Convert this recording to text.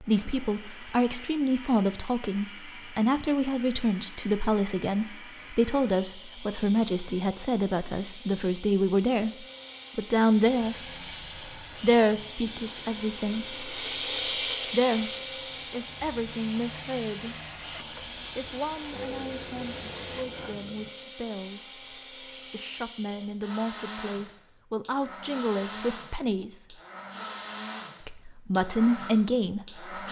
These people are extremely fond of talking, and after we had returned to the Palace again, they told us what Her Majesty had said about us the first day we were there. But down there speaketh everything. There is everything misheard. If one announcement is spoken with bells, the shopmen in the marketplace will outjingle it with pennies. Mutton and game.